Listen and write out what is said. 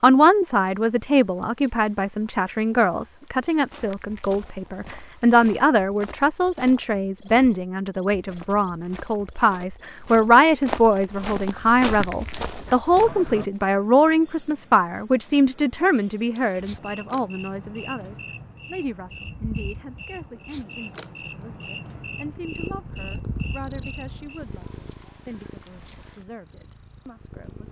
On one side was a table occupied by some chattering girls, cutting up silk and gold paper, and on the other were trestles and trays bending under the weight of brawn and cold pies, where riotous boys were holding high revel, the whole completed by a roaring Christmas fire which seemed determined to be heard in spite of all the noise of the others. Lady Russell, indeed, had scarcely any influence with Elizabeth, and seemed to love her rather because she would love her than because Elizabeth deserved it. Musgrove was